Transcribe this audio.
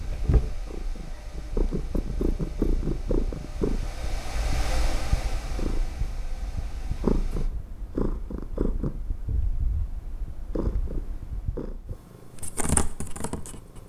(no speech)